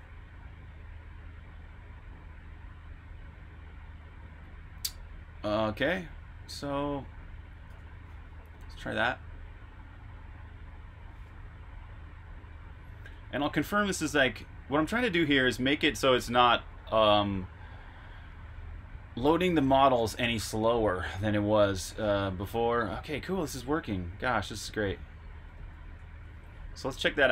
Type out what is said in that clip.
Okay, so let's try that. And I'll confirm this is like, what I'm trying to do here is make it so it's not loading the models any slower than it was before. Okay, cool, this is working. Gosh, this is great. So let's check that out.